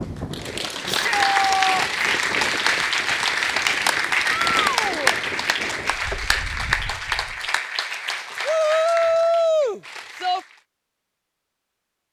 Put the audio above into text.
(no speech)